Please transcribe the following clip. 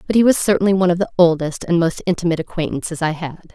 but he was certainly one of the oldest and most intimate acquaintances I had.